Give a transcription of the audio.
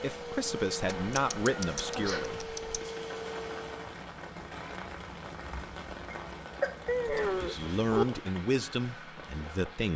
if Chrysippus had not written obscurely. He was learned in wisdom and the things